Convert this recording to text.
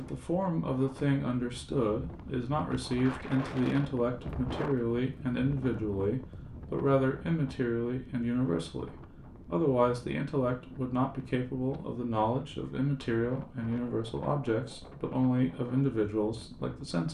The form of the thing understood is not received into the intellect materially and individually, but rather immaterially and universally. Otherwise, the intellect would not be capable of the knowledge of immaterial and universal objects, but only of individuals like the senses.